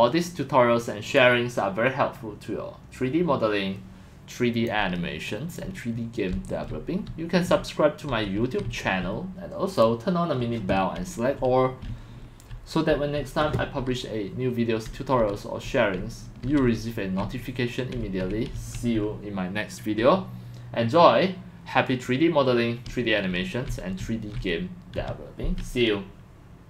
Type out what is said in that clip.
All these tutorials and sharings are very helpful to your 3D modeling, 3D animations, and 3D game developing. You can subscribe to my YouTube channel and also turn on the mini bell and select all, so that when next time I publish a new videos, tutorials, or sharings, you receive a notification immediately. See you in my next video. Enjoy! Happy 3D modeling, 3D animations, and 3D game developing. See you!